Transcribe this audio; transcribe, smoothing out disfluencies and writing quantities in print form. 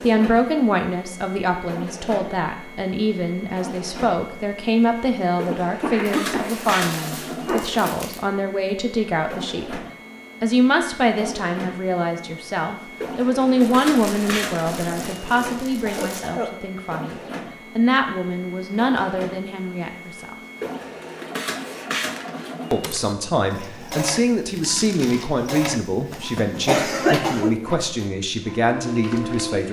The unbroken whiteness of the uplands told that, and even as they spoke, there came up the hill the dark figures of the farmmen with shovels on their way to dig out the sheep. As you must by this time have realized yourself, there was only one woman in the world that I could possibly bring myself to think funny, and that woman was none other than Henriette herself. For some time, and seeing that he was seemingly quite reasonable, she ventured, looking at me questioningly as she began to lead him to his favourite